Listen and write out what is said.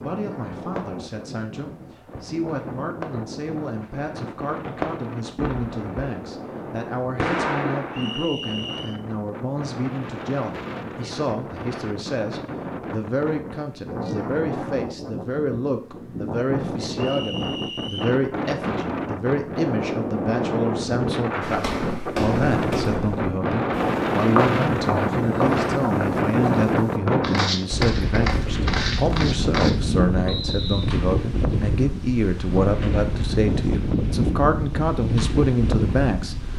"Body of my father," said Sancho. "See what Martin and Sable and pads of carbon cotton he's putting into the bags, that our heads may not be broken and our bones beaten to jelly." He saw, the history says, the very countenance, the very face, the very look, the very physiognomy, the very effigy, the very image of the bachelor Samson Carrasco. "Well then," said Don Quixote, "while you are going to heaven, at least tell me if I am that Don Quixote whom you said you vanquished." "Calm yourself, Sir Knight," said Don Quixote, "and give ear to what I'm about to say to you. It's of carbon cotton he's putting into the bags,